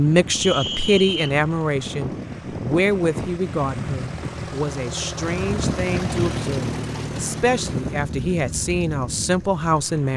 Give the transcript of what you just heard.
mixture of pity and admiration wherewith he regarded her was a strange thing to observe, especially after he had seen our simple house and marriage.